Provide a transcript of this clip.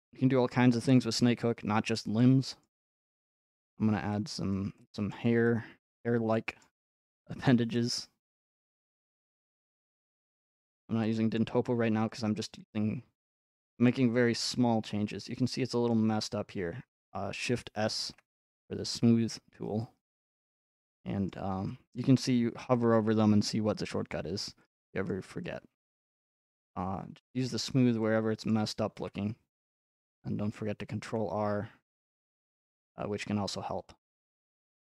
You can do all kinds of things with Snakehook, not just limbs. I'm gonna add some hair-like appendages. I'm not using Dentopo right now because I'm just making very small changes. You can see it's a little messed up here. Shift S for the smooth tool. And you can see you hover over them and see what the shortcut is if you ever forget. Use the smooth wherever it's messed up looking. And don't forget to Control R, which can also help.